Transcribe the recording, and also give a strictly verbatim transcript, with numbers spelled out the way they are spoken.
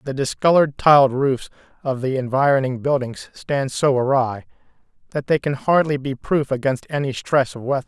The discolored tiled roofs of the environing buildings stand so awry that they can hardly be proof against any stress of weather.